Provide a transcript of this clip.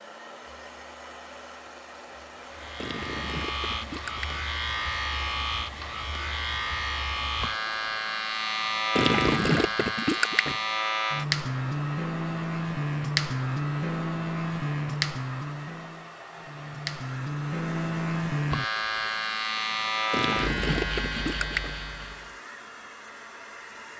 (no speech)